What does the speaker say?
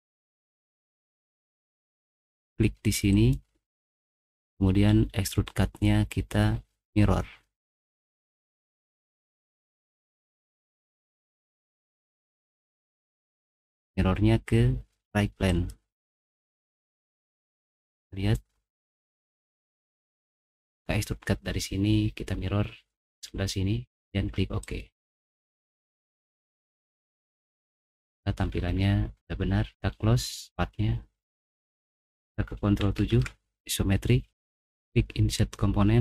klik di sini, kemudian extrude cut-nya kita mirror. Mirrornya ke right plane. Lihat, kita extrude cut dari sini, kita mirror sebelah sini dan klik OK. Nah, tampilannya sudah benar. Kita close partnya, kita ke Ctrl 7 isometri, klik insert komponen,